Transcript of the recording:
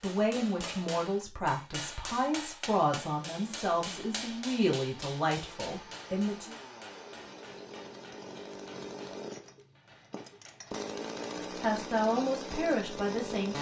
The way in which mortals practice pious frauds on themselves is really delightful. Hast thou almost perished by the same